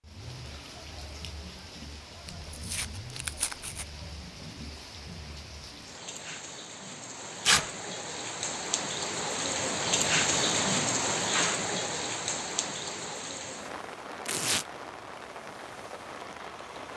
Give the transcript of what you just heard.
(no speech)